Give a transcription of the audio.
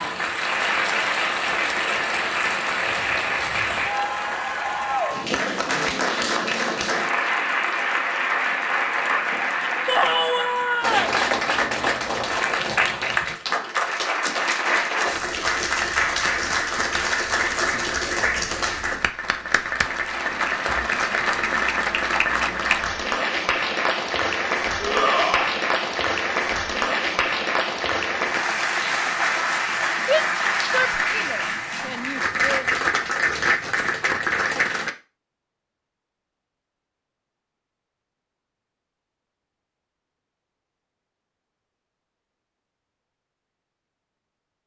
(no speech)